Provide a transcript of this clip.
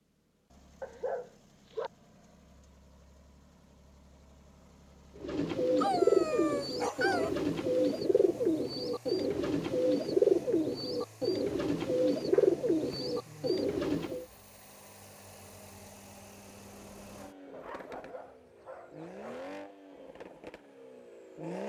(no speech)